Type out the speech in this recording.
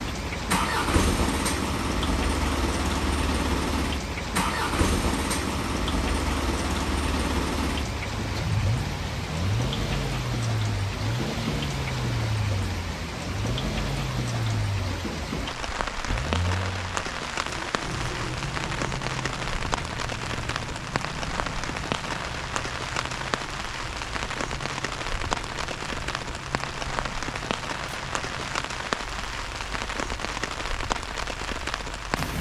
(no speech)